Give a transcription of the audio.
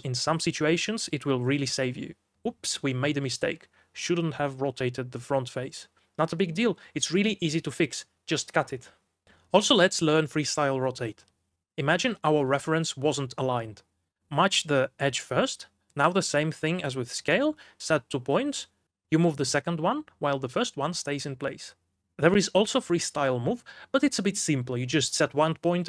in some situations, it will really save you. Oops, we made a mistake. Shouldn't have rotated the front face. Not a big deal. It's really easy to fix. Just cut it. Also, let's learn freestyle rotate. Imagine our reference wasn't aligned. Match the edge first. Now the same thing as with scale. Set 2 points. You move the second one, while the first one stays in place. There is also freestyle move, but it's a bit simpler. You just set 1 point